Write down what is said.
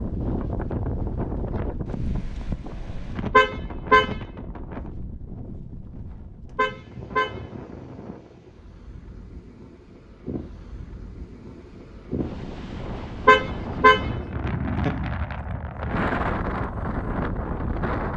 (no speech)